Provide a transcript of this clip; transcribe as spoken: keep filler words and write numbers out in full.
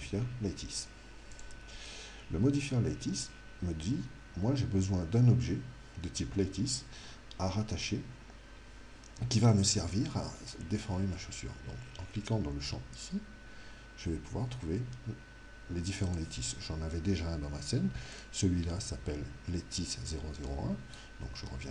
lattice. Le modifier lattice me dit, moi j'ai besoin d'un objet de type lattice à rattacher qui va me servir à déformer ma chaussure. Donc en cliquant dans le champ ici, je vais pouvoir trouver les différents lattices. J'en avais déjà un dans ma scène, celui-là s'appelle lattice zéro zéro un, donc je reviens